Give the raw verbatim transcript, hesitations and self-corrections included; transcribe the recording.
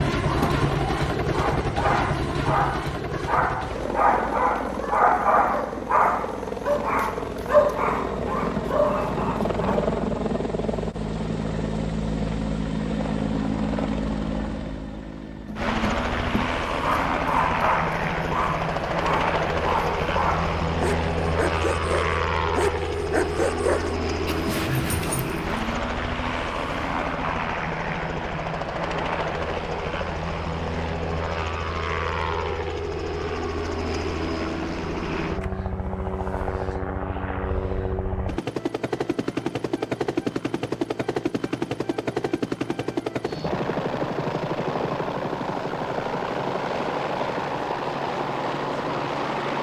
(no speech)